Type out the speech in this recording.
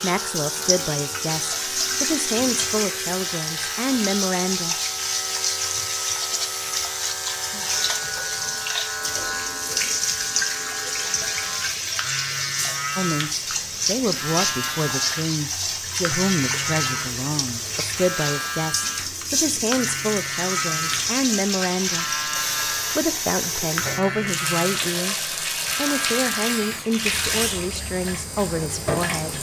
Maxwell stood by his desk, with his hands full of telegrams and memoranda. They were brought before the king, to whom the treasure belonged. Stood by his desk, with his hands full of telegrams and memoranda, with a fountain pen over his right ear, and his hair hanging in disorderly strings over his forehead.